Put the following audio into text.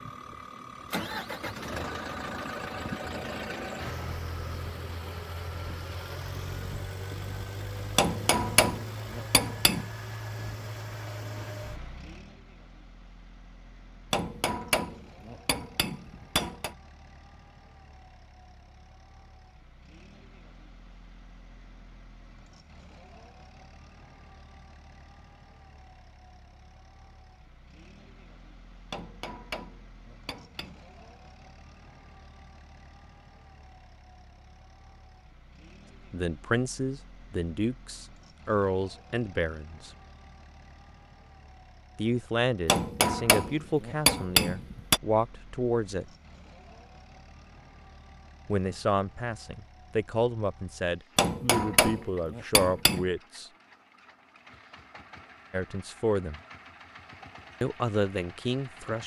Then princes, then dukes, earls, and barons. The youth landed, and seeing a beautiful castle near, walked towards it. When they saw him passing, they called him up and said, "Little people have sharp wits." Inheritance for them. No other than King Thrush